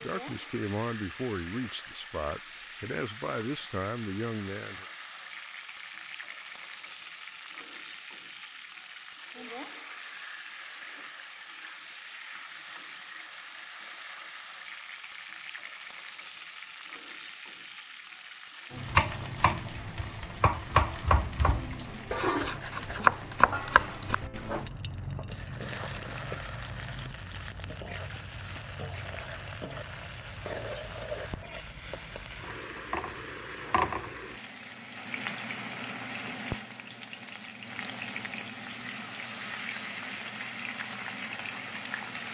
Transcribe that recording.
Darkness came on before he reached the spot, and as by this time the young man...